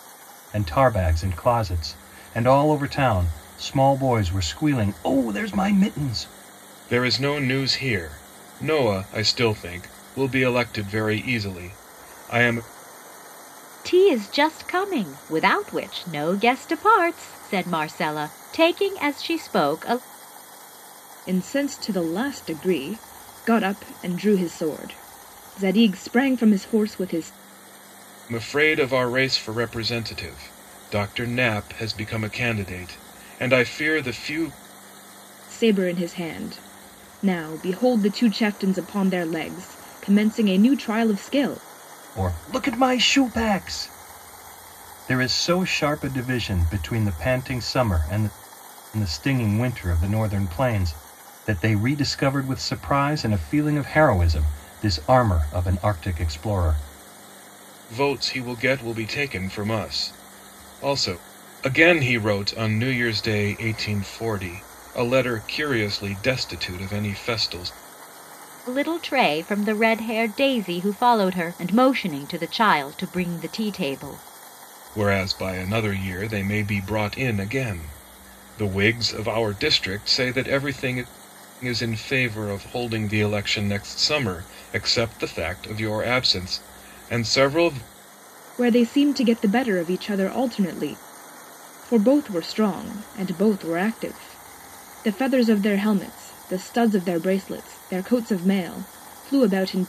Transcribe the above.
and tar bags in closets, and all over town, small boys were squealing, "Oh, there's my mittens!" There is no news here. Noah, I still think, will be elected very easily. Tea is just coming, without which no guest departs, said Marcella, taking as she spoke a... Incensed to the last degree, got up and drew his sword. Zadig sprang from his horse with his... I'm afraid of our race for representative. Dr. Knapp has become a candidate, and I fear the few... Saber in his hand. Now behold the two chieftains upon their legs, commencing a new trial of skill. Or, look at my shoe packs! There is so sharp a division between the panting summer and the stinging winter of the northern plains that they rediscovered with surprise and a feeling of heroism this armor of an Arctic explorer. Votes he will get will be taken from us. Also, again he wrote on New Year's Day 1840, a letter curiously destitute of any festals. A little tray from the red-haired Daisy who followed her, and motioning to the child to bring the tea-table. Whereas by another year they may be brought in again. The Whigs of our district say that everything is in favor of holding the election next summer, except the fact of your absence, and several of... Where they seemed to get the better of each other alternately, for both were strong, and both were active. The feathers of their helmets, the studs of their bracelets, their coats of mail, flew about in